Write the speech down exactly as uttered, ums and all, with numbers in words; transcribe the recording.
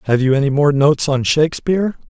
Have you any more notes on Shakespeare?